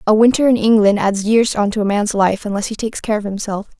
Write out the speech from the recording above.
A winter in England adds years onto a man's life unless he takes care of himself.